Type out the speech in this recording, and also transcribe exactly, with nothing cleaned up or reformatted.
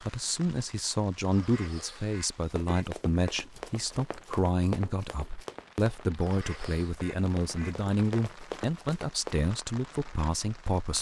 But as soon as he saw John Doolittle's face by the light of the match, he stopped crying and got up, left the boy to play with the animals in the dining room, and went upstairs to look for passing porpoises.